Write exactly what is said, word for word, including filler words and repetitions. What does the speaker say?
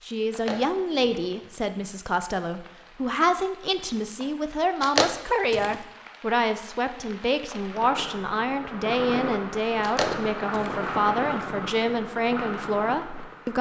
"She is a young lady," said Missus Costello, "who has an intimacy with her mamma's courier." "Would I have swept and baked and washed and ironed day in and day out to make a home for father and for Jim and Frank and Flora?"